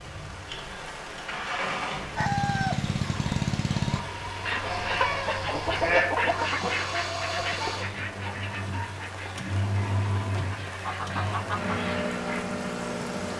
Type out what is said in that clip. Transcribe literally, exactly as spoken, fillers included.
(no speech)